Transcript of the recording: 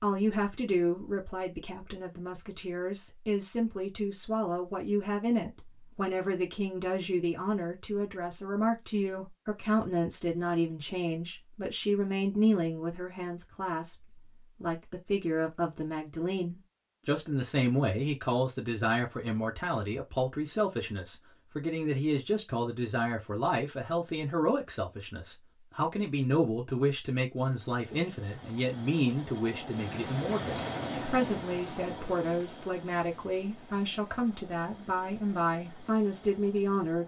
"All you have to do," replied the captain of the musketeers, "is simply to swallow what you have in it, whenever the king does you the honour to address a remark to you." Her countenance did not even change, but she remained kneeling with her hands clasped, like the figure of the Magdalene. Just in the same way he calls the desire for immortality a paltry selfishness, forgetting that he has just called the desire for life a healthy and heroic selfishness. How can it be noble to wish to make one's life infinite, and yet mean to wish to make it immortal? "Presently," said Porthos, phlegmatically. "I shall come to that by and by. Highness did me the honour